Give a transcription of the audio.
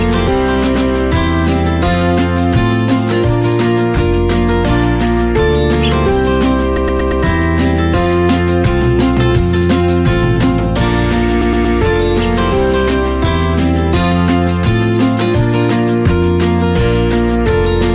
(no speech)